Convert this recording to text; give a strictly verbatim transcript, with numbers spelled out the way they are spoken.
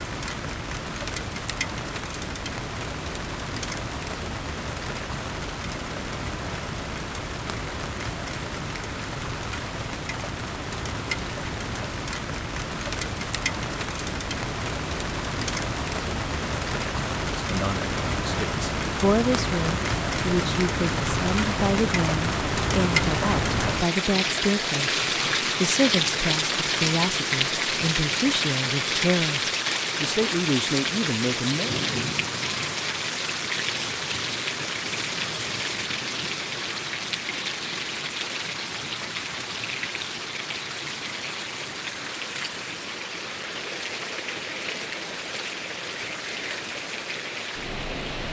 For this room, to which you could descend by the drain and go out by the back staircase, the servants passed with curiosity and Bertuccio with terror. The state leaders may even make a note.